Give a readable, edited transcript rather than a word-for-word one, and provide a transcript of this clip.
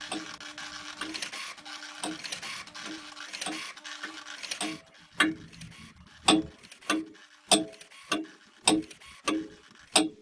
(no speech)